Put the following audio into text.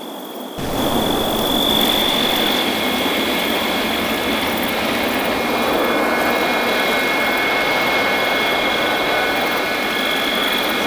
(no speech)